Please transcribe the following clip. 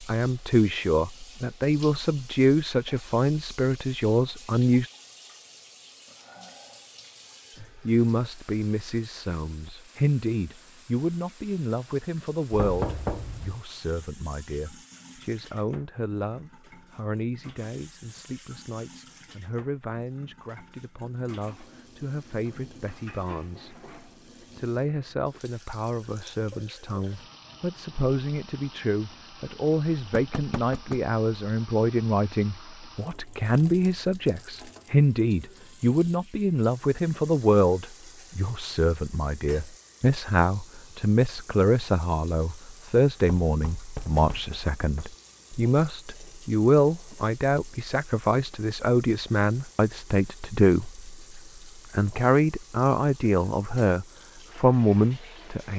I am too sure that they will subdue such a fine spirit as yours, unused. You must be Mrs. Soames. Indeed, you would not be in love with him for the world. Your servant, my dear. She has owned her love, her uneasy days and sleepless nights, and her revenge grafted upon her love to her favourite Betty Barnes, to lay herself in the power of her servant's tongue. But supposing it to be true that all his vacant nightly hours are employed in writing, what can be his subjects? Indeed, you would not be in love with him for the world. Your servant, my dear. Miss Howe to Miss Clarissa Harlowe, Thursday morning, March 2nd. You will, I doubt, be sacrificed to this odious man by the state to do, and carried our ideal of her from woman to